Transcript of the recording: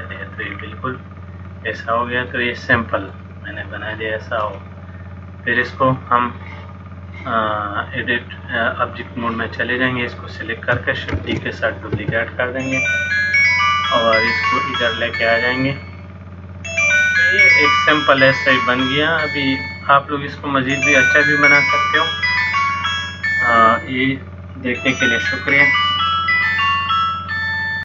तो ये बिल्कुल ऐसा हो गया। तो ये सैंपल मैंने बना दिया ऐसा हो। फिर इसको हम एडिट ऑब्जेक्ट मोड में चले जाएंगे। इसको सिलेक्ट करके शिफ्ट डी के साथ डुप्लीकेट कर देंगे और इसको इधर लेके आ जाएंगे। तो ये एक सैंपल ऐसा ही बन गया। अभी आप लोग इसको मज़ीद भी अच्छा भी बना सकते हो। ये देखने के लिए शुक्रिया।